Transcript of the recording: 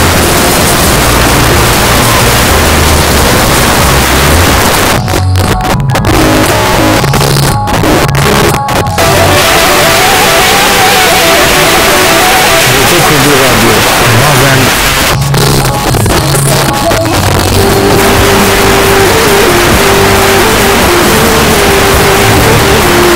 (no speech)